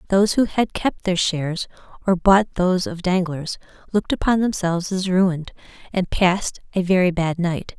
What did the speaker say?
Those who had kept their shares or bought those of danglers looked upon themselves as ruined, and passed a very bad night.